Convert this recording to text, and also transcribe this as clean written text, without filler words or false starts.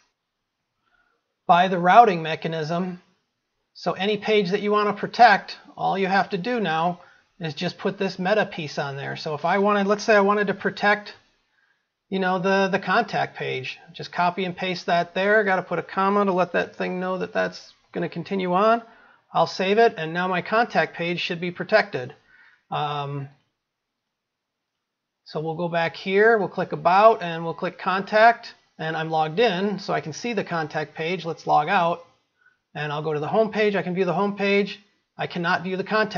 by the routing mechanism. So any page that you want to protect, all you have to do now is just put this meta piece on there. So if I wanted, let's say I wanted to protect, you know, the contact page, just copy and paste that there. Got to put a comma to let that thing know that that's going to continue on. I'll save it, and now my contact page should be protected. So we'll go back here, we'll click About, and we'll click Contact, and I'm logged in, so I can see the contact page. Let's log out, and I'll go to the home page. I can view the home page. I cannot view the contact